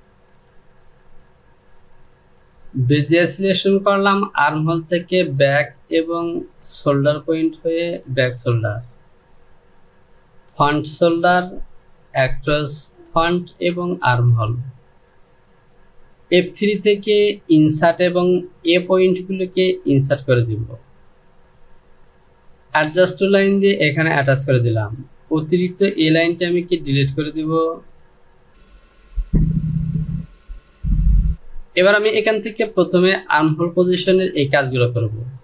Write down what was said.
Bezier করলাম armhole থেকে back এবং শোল্ডার পয়েন্ট হয়ে back shoulder, front shoulder across front এবং আর্মহোল। F3 থেকে ইনসার্ট এবং এ পয়েন্টগুলোকে ইনসার্ট করে দিব। অ্যাডজাস্ট টু লাইন দিয়ে এখানে অ্যাটাচ করে দিলাম। অতিরিক্ত এই লাইনটা আমি কি ডিলিট করে দিব। এবার আমি এখান থেকে প্রথমে আর্মহোল পজিশনের এই কাজগুলো করব।